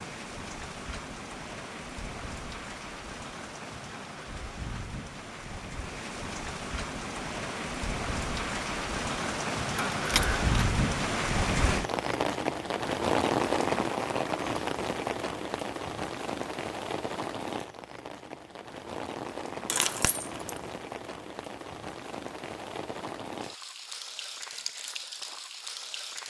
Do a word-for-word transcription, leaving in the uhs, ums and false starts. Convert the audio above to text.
(no speech)